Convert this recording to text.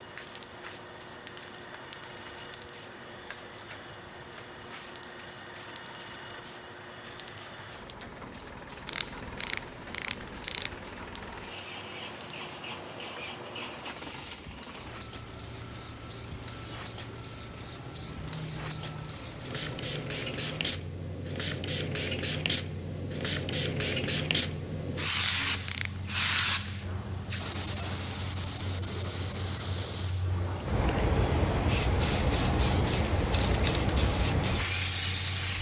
(no speech)